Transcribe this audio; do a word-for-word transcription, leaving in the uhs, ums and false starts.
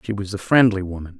She was the friendly woman.